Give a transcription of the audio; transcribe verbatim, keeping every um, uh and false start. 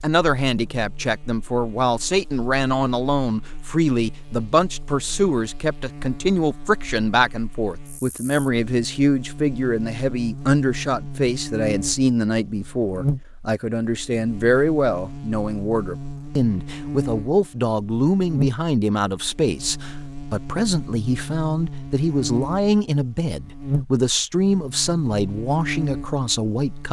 Another handicap checked them, for while Satan ran on alone freely, the bunched pursuers kept a continual friction back and forth. With the memory of his huge figure and the heavy, undershot face that I had seen the night before, I could understand very well knowing Wardrop. And with a wolf dog looming behind him out of space, but presently he found that he was lying in a bed with a stream of sunlight washing across a white